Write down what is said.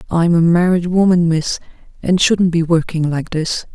I'm a married woman, miss, and shouldn't be working like this.